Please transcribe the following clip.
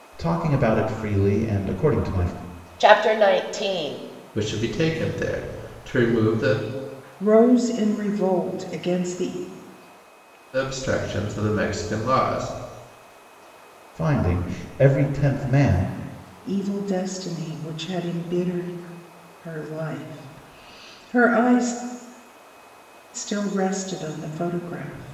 talking about it freely and according to my... Chapter 19. Which should be taken there, to remove the... rose in revolt against the obstructions of the Mexican laws. Finding every 10th man... evil destiny which had embittered her life. Her eyes still rested on the photograph.